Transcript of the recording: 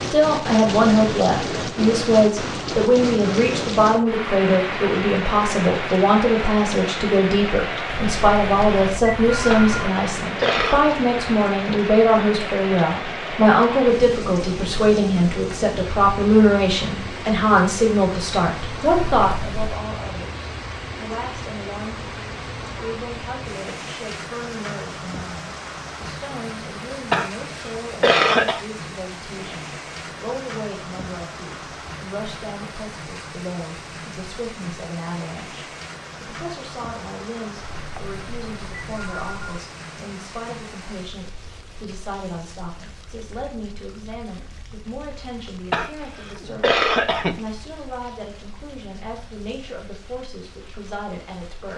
Still, I had one hope left, and this was that when we had reached the bottom of the crater, it would be impossible, for want of a passage, to go deeper, in spite of all the Saknusseims in Iceland. At 5 next morning, we bade our host farewell, my uncle with difficulty persuading him to accept a proper remuneration, and Hans signaled to start. One thought above all others, the last and the one, we had been calculated to shake firm nerves and mind. The stones, adhering to no soil and roots of vegetation, rolled away from under our feet, and rushed down the precipice below with the swiftness of an avalanche. The professor saw that my limbs were refusing to perform their office, and in spite of his impatience, he decided on stopping. This led me to examine with more attention the appearance of the surface, and I soon arrived at a conclusion as to the nature of the forces which presided at its birth.